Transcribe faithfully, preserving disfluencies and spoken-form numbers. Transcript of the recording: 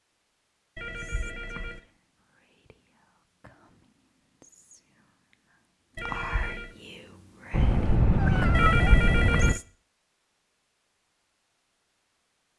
(no speech)